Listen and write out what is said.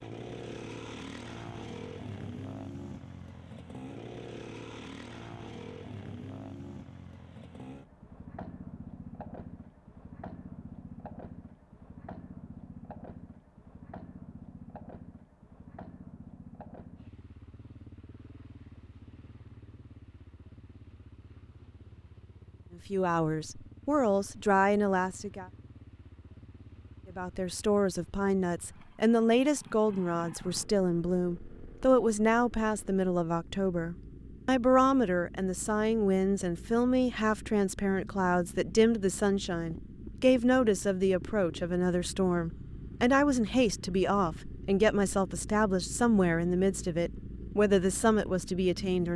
A few hours, Whirls, dry and elastic, about their stores of pine nuts, and the latest goldenrods were still in bloom, though it was now past the middle of October. My barometer and the sighing winds and filmy, half-transparent clouds that dimmed the sunshine gave notice of the approach of another storm, and I was in haste to be off and get myself established somewhere in the midst of it, whether the summit was to be attained or